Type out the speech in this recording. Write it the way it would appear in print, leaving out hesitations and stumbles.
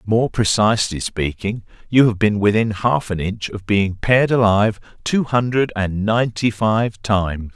More precisely speaking, you have been within half an inch of being paired alive 295 times.